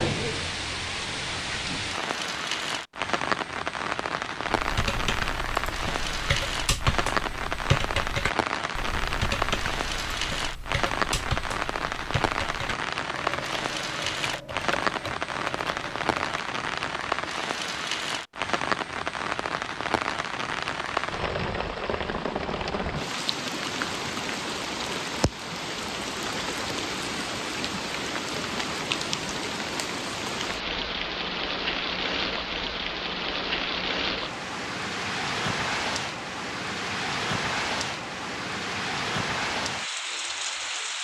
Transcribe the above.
(no speech)